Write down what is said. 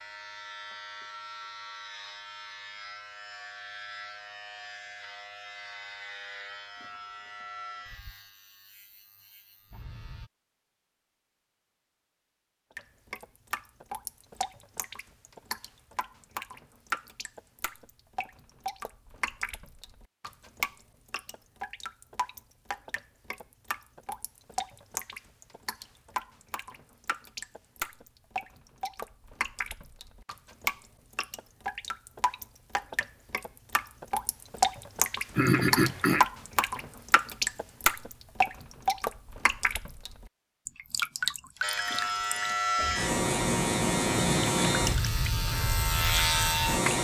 (no speech)